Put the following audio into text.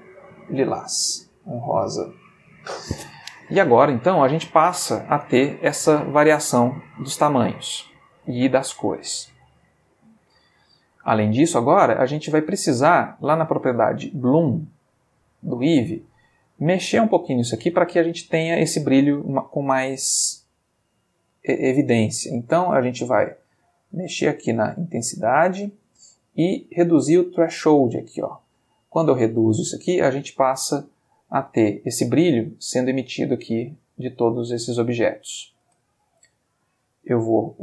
lilás, um rosa. E agora, então, a gente passa a ter essa variação dos tamanhos e das cores. Além disso, agora, a gente vai precisar, lá na propriedade Bloom do Eevee, mexer um pouquinho nisso aqui para que a gente tenha esse brilho com mais evidência. Então, a gente vai mexer aqui na intensidade e reduzir o threshold aqui, ó. Quando eu reduzo isso aqui, a gente passa a ter esse brilho sendo emitido aqui de todos esses objetos. Eu vou